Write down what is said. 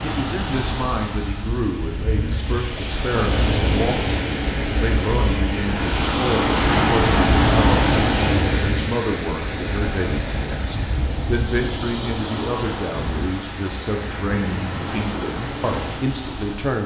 It was in this mind that he grew and made his first experiments in walking. Later on, he began to explore and some other work in her daily task. Then venturing into the other galleries, the subterranean kingdom, Hart instantly turned